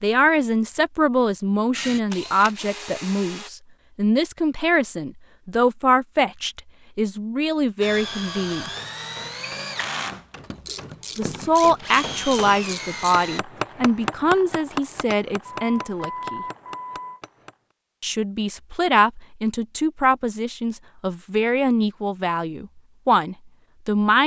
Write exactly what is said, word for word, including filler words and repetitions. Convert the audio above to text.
They are as inseparable as motion and the object that moves. And this comparison, though far-fetched, is really very convenient. The soul actualizes the body and becomes, as he said, its entelechy. Should be split up into two propositions of very unequal value. one. The mind